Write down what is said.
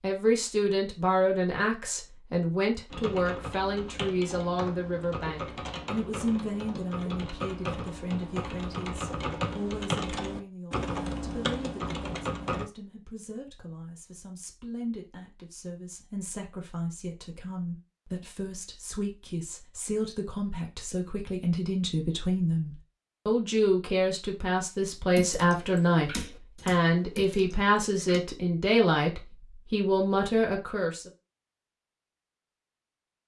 Every student borrowed an axe and went to work felling trees along the river bank. And it was in vain that Ione pleaded for the friend of Eucrates, always imploring the old man to believe that the gods of wisdom had preserved Callias for some splendid act of service and sacrifice yet to come. That first sweet kiss sealed the compact so quickly entered into between them. No Jew cares to pass this place after night, and if he passes it in daylight, he will mutter a curse.